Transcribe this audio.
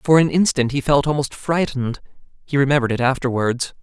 For an instant he felt almost frightened. He remembered it afterwards.